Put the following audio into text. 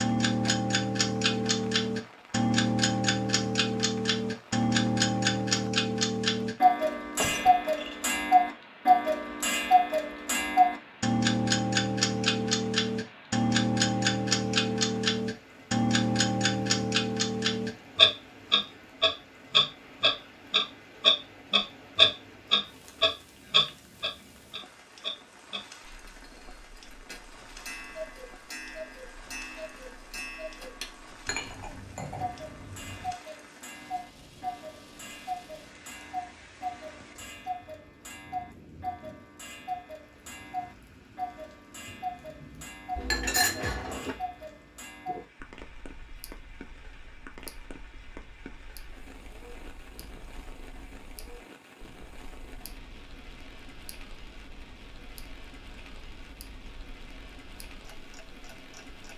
(no speech)